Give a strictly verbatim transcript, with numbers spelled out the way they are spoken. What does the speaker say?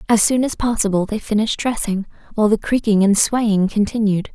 As soon as possible they finished dressing, while the creaking and swaying continued.